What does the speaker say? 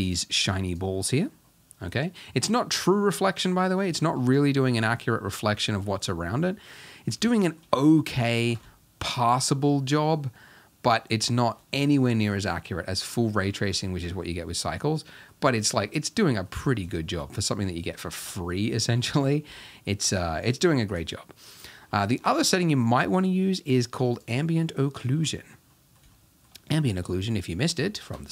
these shiny balls here. Okay, it's not true reflection, by the way. It's not really doing an accurate reflection of what's around it. It's doing an okay, passable job, but it's not anywhere near as accurate as full ray tracing, which is what you get with Cycles. But it's like, it's doing a pretty good job for something that you get for free, essentially. It's doing a great job. The other setting you might want to use is called ambient occlusion. Ambient occlusion, if you missed it from the